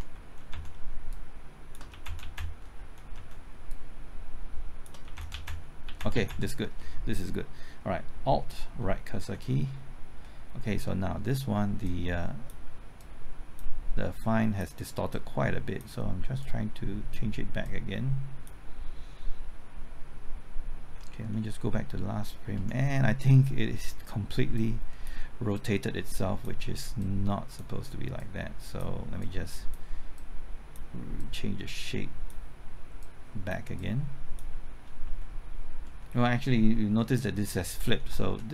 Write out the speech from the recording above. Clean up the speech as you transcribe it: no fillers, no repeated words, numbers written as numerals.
Okay, this is good. This is good. All right, Alt right cursor key. Okay, so now this one, the fine has distorted quite a bit, so I'm just trying to change it back again. Okay, let me just go back to the last frame, and I think it is completely rotated itself, which is not supposed to be like that. So let me just change the shape back again. Well, actually, you notice that this has flipped, so